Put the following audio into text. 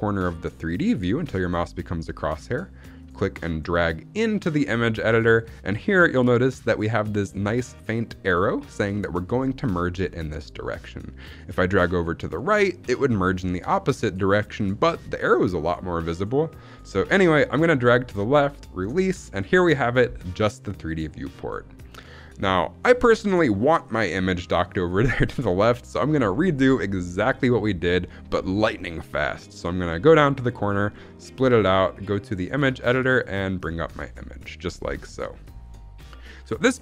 corner of the 3D view until your mouse becomes a crosshair. Click and drag into the image editor, and here you'll notice that we have this nice faint arrow saying that we're going to merge it in this direction. If I drag over to the right, it would merge in the opposite direction, but the arrow is a lot more visible. So anyway, I'm gonna drag to the left, release, and here we have it, just the 3D viewport. Now, I personally want my image docked over there to the left, so I'm gonna redo exactly what we did, but lightning fast. So I'm gonna go down to the corner, split it out, go to the image editor, and bring up my image, just like so. So at this